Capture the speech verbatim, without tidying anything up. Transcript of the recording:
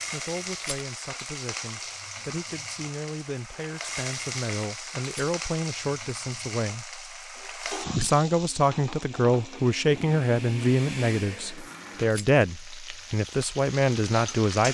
Nicole was lay in such a position that he could see nearly the entire expanse of meadow and the aeroplane a short distance away. Usanga was talking to the girl, who was shaking her head in vehement negatives. "They are dead, and if this white man does not do as I